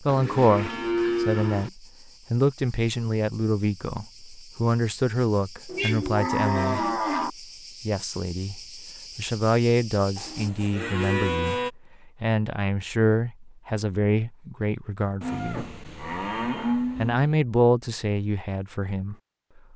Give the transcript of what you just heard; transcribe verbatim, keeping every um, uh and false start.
Valancourt, said Annette, and looked impatiently at Ludovico, who understood her look, and replied to Emily, "Yes, lady, the Chevalier does indeed remember you, and I am sure has a very great regard for you, and I made bold to say you had for him.